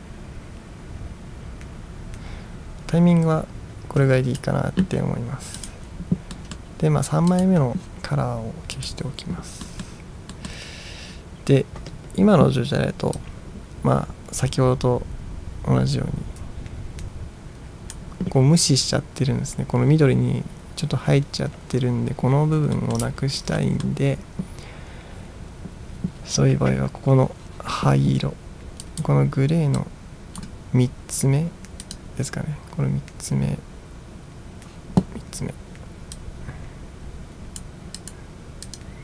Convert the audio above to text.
タイミングはこれぐらいでいいかなって思います。で3枚目のカラーを消しておきます。で今の状態だと先ほどと同じように無視しちゃってるんですね。この緑にちょっと入っちゃってるんで、この部分をなくしたいんで、そういう場合はここの灰色、このグレーの3つ目ですかね。これ3つ目